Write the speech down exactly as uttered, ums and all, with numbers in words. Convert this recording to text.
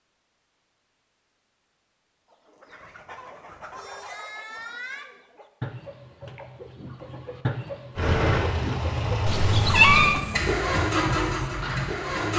(no speech)